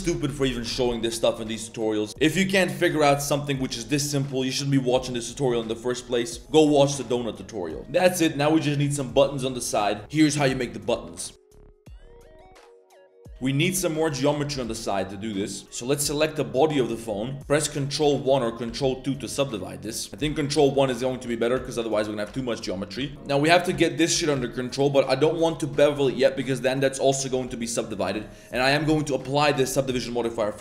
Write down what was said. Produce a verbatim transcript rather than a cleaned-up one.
stupid for even showing this stuff in these tutorials. If you can't figure out something which is this simple, you shouldn't be watching this tutorial in the first place. Go watch the donut tutorial. That's it. Now we just need some buttons on the side. Here's how you make the buttons. We need some more geometry on the side to do this. So let's select the body of the phone. Press control one or control two to subdivide this. I think control one is going to be better because otherwise we're gonna have too much geometry. Now we have to get this shit under control, but I don't want to bevel it yet because then that's also going to be subdivided. And I am going to apply this subdivision modifier